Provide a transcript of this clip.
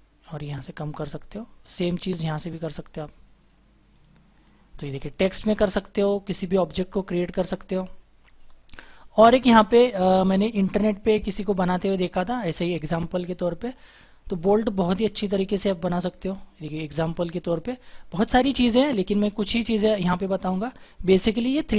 और यहाँ से कम कर सकते हो। सेम चीज़ यहाँ से भी कर सकते हो आप। तो ये देखिए टेक्स्ट में कर सकते हो, किसी भी ऑब्जेक्ट को क्रिएट कर सकते हो। और एक यहाँ पे मैंने इंटरनेट पे किसी को बनाते हुए देखा था, ऐसे ही एग्जाम्पल के तौर पे। तो बोल्ट बहुत ही अच्छी तरीके से आप बना सकते हो। देखिए एग्जाम्पल के तौर पे बहुत सारी चीज़ें हैं, लेकिन मैं कुछ ही चीज़ें यहाँ पे बताऊंगा। बेसिकली ये